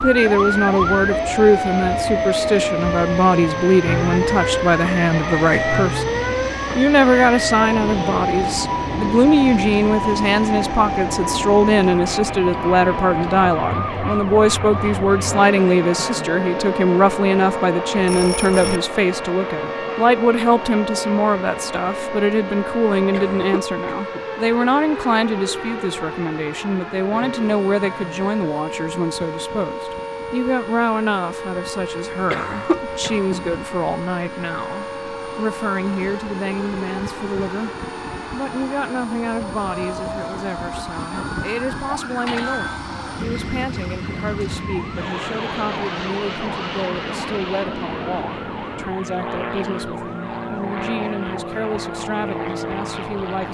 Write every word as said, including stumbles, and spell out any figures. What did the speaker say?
Pity there was not a word of truth in that superstition about bodies bleeding when touched by the hand of the right person. You never got a sign out of bodies. The gloomy Eugene, with his hands in his pockets, had strolled in and assisted at the latter part of the dialogue. When the boy spoke these words slightingly of his sister, he took him roughly enough by the chin and turned up his face to look at him. Lightwood helped him to some more of that stuff, but it had been cooling and didn't answer now. They were not inclined to dispute this recommendation, but they wanted to know where they could join the Watchers when so disposed. You got row enough out of such as her. She was good for all night now. Referring here to the begging demands for the liver. But you got nothing out of bodies if it was ever so. It is possible I may know it. He was panting and could hardly speak, but he showed a copy of the newly printed bill that was still red upon the wall. Transact that business with him. And Eugene, in his careless extravagance, asked if he would like a